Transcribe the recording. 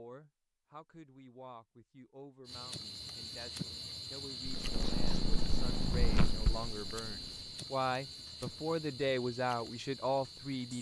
Or, how could we walk with you over mountains and deserts till we reach the land where the sun's rays no longer burn? Why, before the day was out, we should all three be